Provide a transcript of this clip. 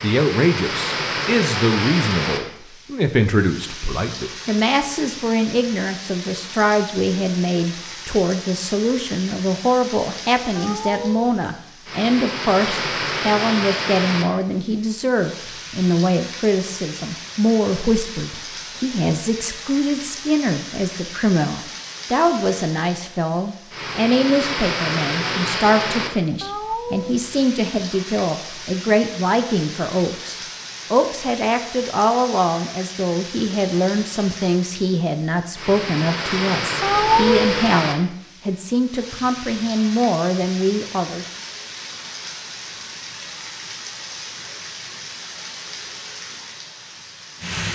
The outrageous is the reasonable, if introduced politely. The masses were in ignorance of the strides we had made toward the solution of the horrible happenings at Mona, and of course Alan was getting more than he deserved in the way of criticism. Moore whispered, "He has excluded Skinner as the criminal." Dowd was a nice fellow, and a newspaper man from start to finish, and he seemed to have developed a great liking for Oakes. Oakes had acted all along as though he had learned some things he had not spoken of to us. He and Helen had seemed to comprehend more than we others.